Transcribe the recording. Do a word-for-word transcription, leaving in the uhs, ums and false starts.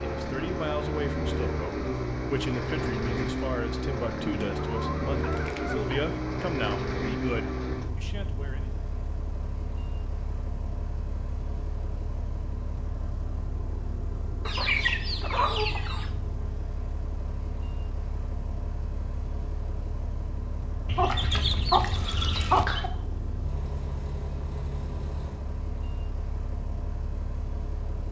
It's thirty miles away from Stockholm, which in the country means as far as Timbuktu does to us in London. Sylvia, come now, be good. You shan't wear anything.